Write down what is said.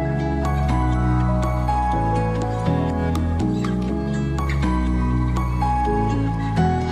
(no speech)